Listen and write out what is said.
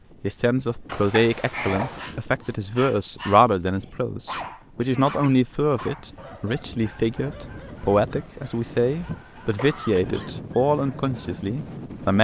His sense of prosaic excellence affected his verse rather than his prose, which is not only fervid, richly figured, poetic, as we say, but vitiated, all unconsciously, by